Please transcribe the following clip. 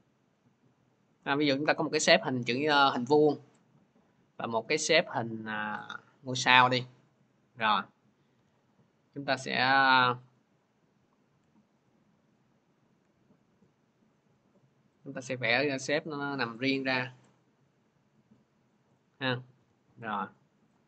Ví dụ chúng ta có một cái xếp hình hình vuông và một cái xếp hình ngôi sao đi. Rồi chúng ta sẽ vẽ xếp nó nằm riêng ra ha. Rồi